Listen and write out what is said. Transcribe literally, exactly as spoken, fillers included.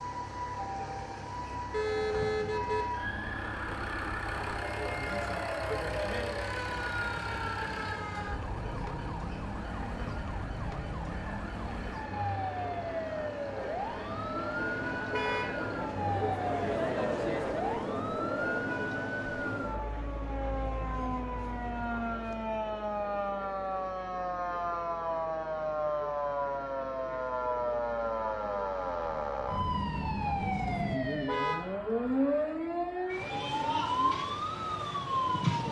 (no speech)